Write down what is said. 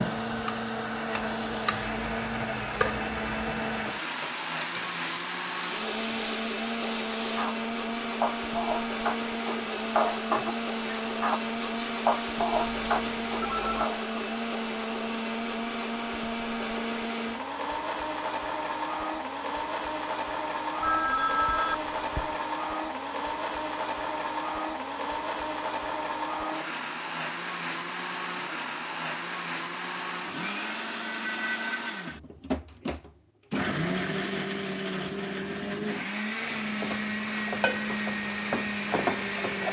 (no speech)